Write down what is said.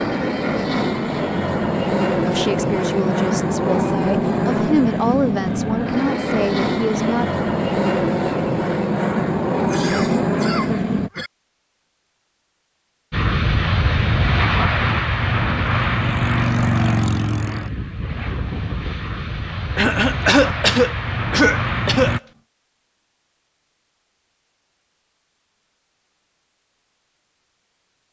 Shakespeare's eulogists will say, of him at all events one cannot say that he is not